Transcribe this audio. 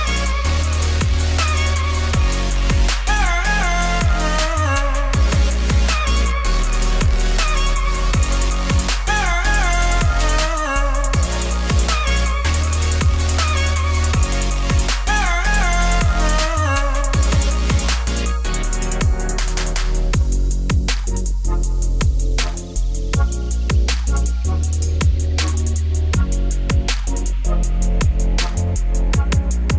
(no speech)